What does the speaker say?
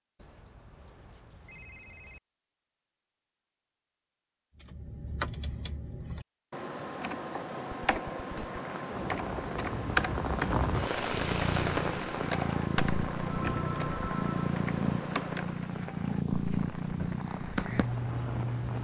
(no speech)